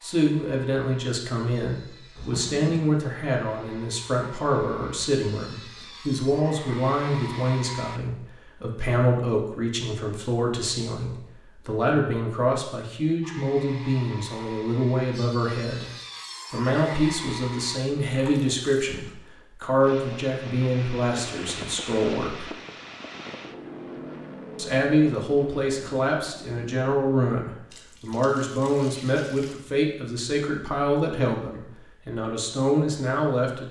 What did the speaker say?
Sue, who evidently just come in, was standing with her hat on in this front parlor or sitting room, whose walls were lined with wainscoting of paneled oak reaching from floor to ceiling, the latter being crossed by huge molded beams only a little way above her head. Her mantelpiece was of the same heavy description, carved with Jacobean pilasters and scrollwork. As Abby, the whole place collapsed in a general ruin. The martyrs' bones met with the fate of the sacred pile that held them, and not a stone is now left